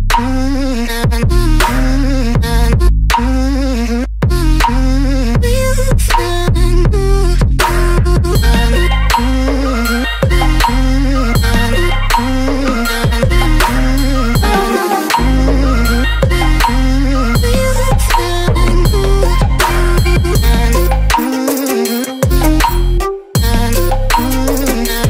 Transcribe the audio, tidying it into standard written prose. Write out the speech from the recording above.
(no speech)